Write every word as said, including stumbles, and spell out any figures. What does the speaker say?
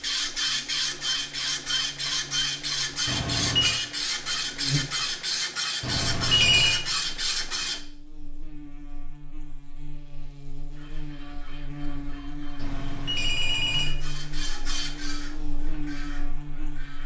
(no speech)